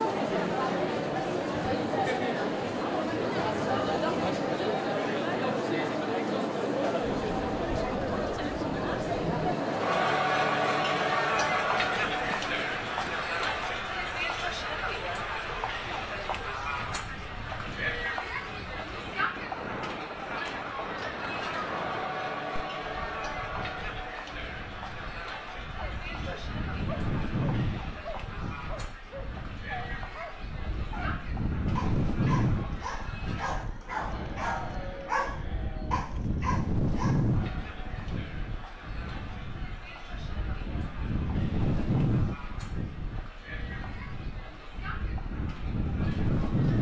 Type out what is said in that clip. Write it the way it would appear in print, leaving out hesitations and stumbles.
(no speech)